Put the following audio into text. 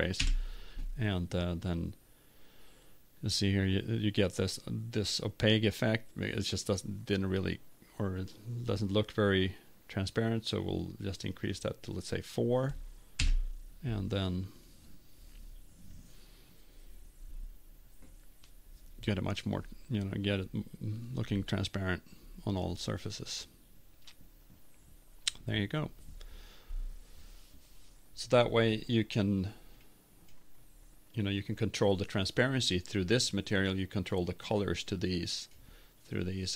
interface. And then you see here you get this opaque effect. It just doesn't look very transparent, so we'll just increase that to, let's say, 4, and then get a much more, get it looking transparent on all surfaces. There you go. So that way you can you can control the transparency through this material. You control the colors to these through these,